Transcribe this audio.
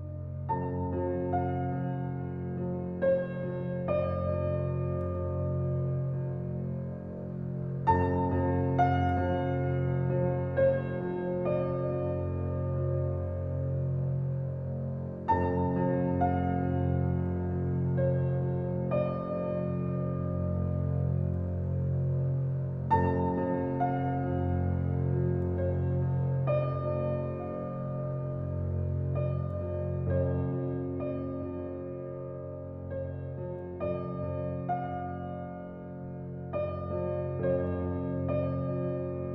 (no speech)